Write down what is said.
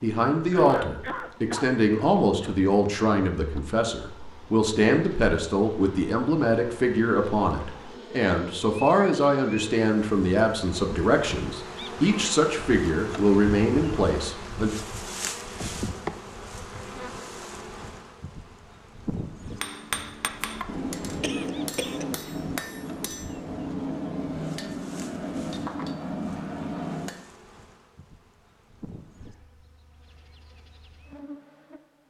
Behind the altar, extending almost to the old shrine of the confessor, will stand the pedestal with the emblematic figure upon it. And, so far as I understand from the absence of directions, each such figure will remain in place.